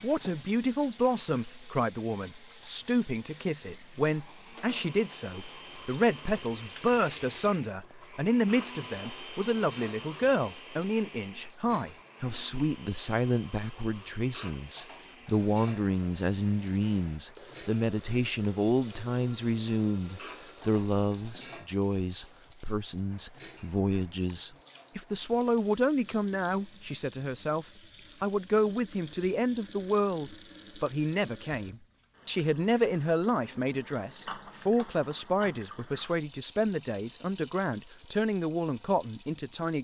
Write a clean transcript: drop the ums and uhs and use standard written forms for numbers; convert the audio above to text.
"What a beautiful blossom!" cried the woman, stooping to kiss it, when, as she did so, the red petals burst asunder, and in the midst of them was a lovely little girl, only an inch high. How sweet the silent backward tracings, the wanderings as in dreams, the meditation of old times resumed, their loves, joys, persons, voyages. "If the swallow would only come now," she said to herself, "I would go with him to the end of the world." But he never came. She had never in her life made a dress. 4 clever spiders were persuaded to spend the days underground, turning the wool and cotton into tiny